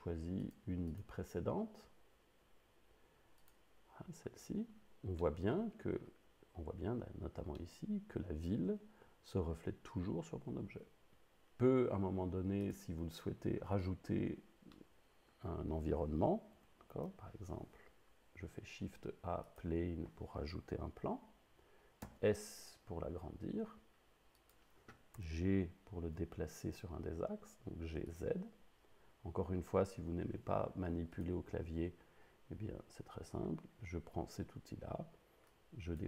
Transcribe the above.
choisis une des précédentes, celle-ci, on voit bien notamment ici que la ville se reflète toujours sur mon objet. Peut à un moment donné, si vous le souhaitez, rajouter un environnement, par exemple, je fais Shift A Plane pour rajouter un plan, S pour l'agrandir, G pour le déplacer sur un des axes, donc GZ. Encore une fois, si vous n'aimez pas manipuler au clavier, eh bien c'est très simple, je prends cet outil-là, je